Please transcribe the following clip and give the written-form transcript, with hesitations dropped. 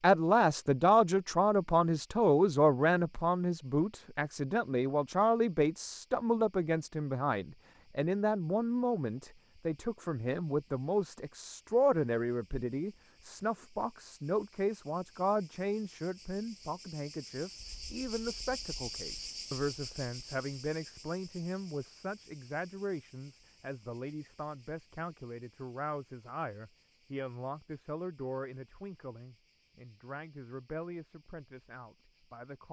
At last the Dodger trod upon his toes or ran upon his boot accidentally while Charley Bates stumbled up against him behind, and in that one moment they took from him with the most extraordinary rapidity snuff-box, note-case, watch-guard, chain, shirt-pin, pocket-handkerchief, even the spectacle case. Oliver's offense having been explained to him with such exaggerations as the ladies thought best calculated to rouse his ire, he unlocked the cellar door in a twinkling and dragged his rebellious apprentice out by the collar.